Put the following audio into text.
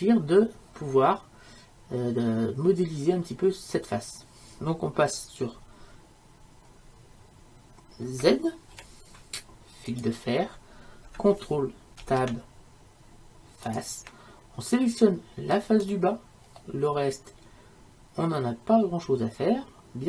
de pouvoir modéliser un petit peu cette face. Donc on passe sur Z, fil de fer, CTRL Tab, face. On sélectionne la face du bas, le reste on n'en a pas grand chose à faire.